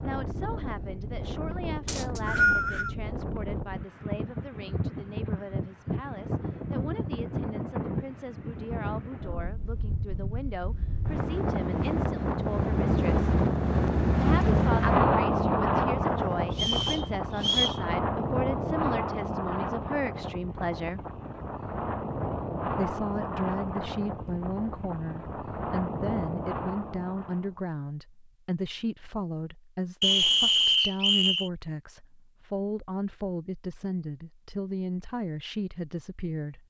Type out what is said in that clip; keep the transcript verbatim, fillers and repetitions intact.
Now it so happened that shortly after Aladdin had been transported by the slave of the ring to the neighbourhood of his palace, that one of the attendants of the Princess Buddir al Buddoor, looking through the window, perceived him and instantly told her mistress. The happy father embraced her with tears of joy, and the princess on her side afforded similar testimonies of her extreme pleasure. They saw it drag the sheet by one corner, and then it went down underground, and the sheet followed as though sucked down in a vortex. Fold on fold it descended, till the entire sheet had disappeared.